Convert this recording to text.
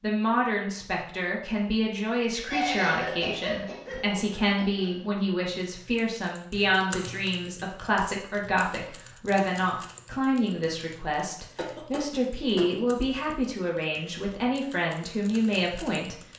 The modern spectre can be a joyous creature on occasion, as he can be, when he wishes, fearsome beyond the dreams of classic or Gothic revenant. Declining this request, Mr. P will be happy to arrange with any friend whom you may appoint